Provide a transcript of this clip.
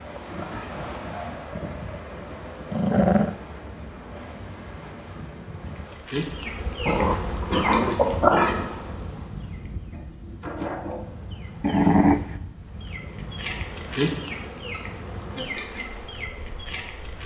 Okay.